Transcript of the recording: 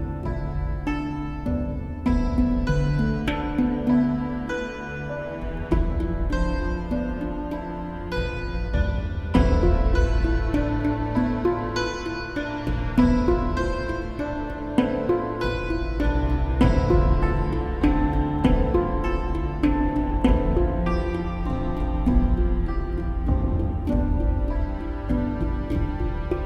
(no speech)